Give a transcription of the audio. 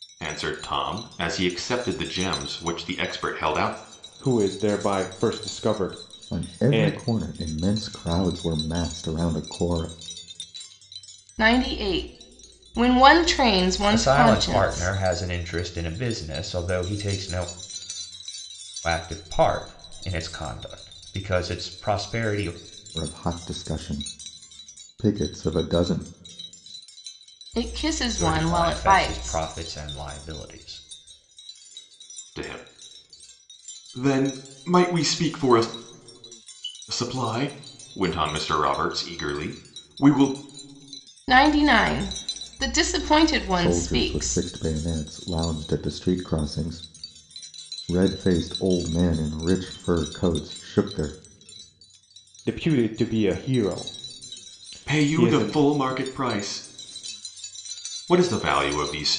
answered Tom, as he accepted the gems which the expert held out. Who is thereby first discovered. On every corner, immense crowds were massed around a Cora. 98. When one trains one's conscience... A silent partner has an interest in a business, although he takes no active part in its conduct, because its prosperity... Or of hot discussion. Pickets of a dozen. It kisses one while it bites. Its profits and liabilities. To him. Then, might we speak for a supply? Went on Mr. Roberts eagerly. We will... 99. The disappointed one speaks. Soldiers with fixed bayonets lounged at the street crossings. Red-faced old men in rich fur coats shook their... Deputed to be a hero. Pay you the full market price. What is the value of these